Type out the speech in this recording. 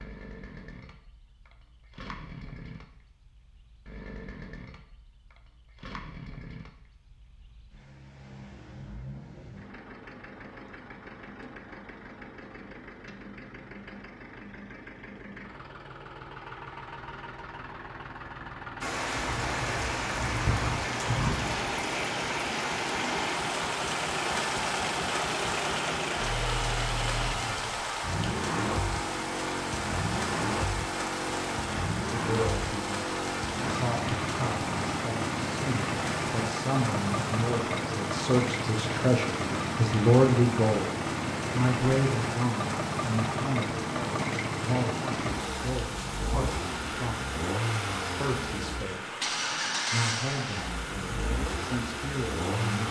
Search this treasure, his lordly gold. My grave is gone, and the honor gold, heart, first is fair. Now hold down, since here